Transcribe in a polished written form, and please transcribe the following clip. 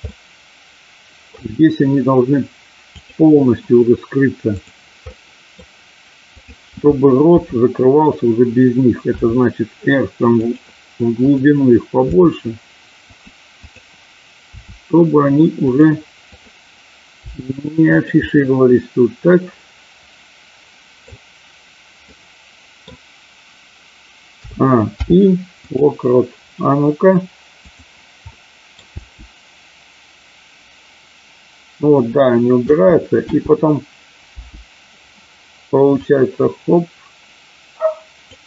Здесь они должны полностью уже скрыться, чтобы рот закрывался уже без них. Это значит перцем в глубину их побольше, чтобы они уже не афишировались тут. Так. И окрот. А ну-ка. Вот, да, они убираются. И потом получается хоп.